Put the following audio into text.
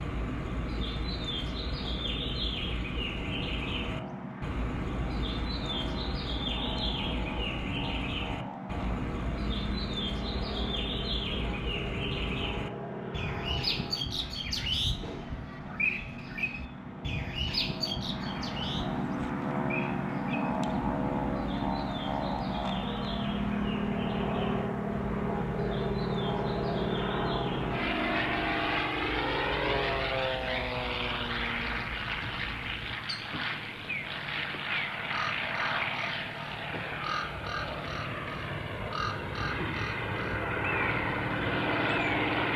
(no speech)